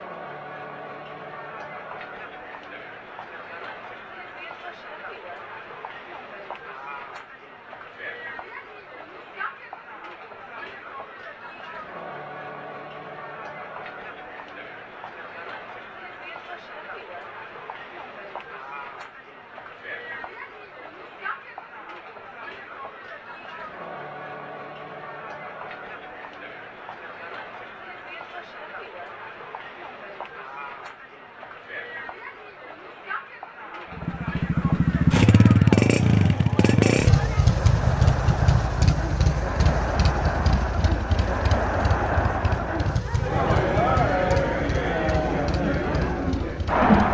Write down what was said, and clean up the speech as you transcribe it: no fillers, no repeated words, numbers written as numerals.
(no speech)